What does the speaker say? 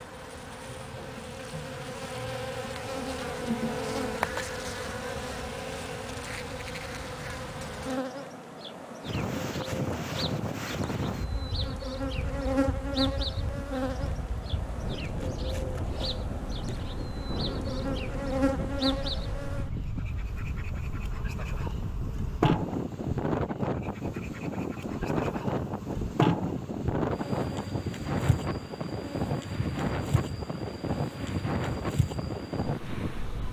(no speech)